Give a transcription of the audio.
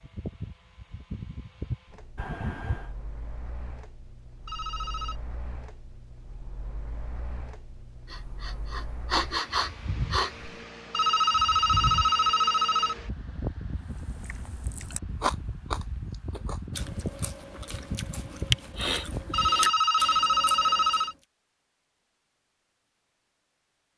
(no speech)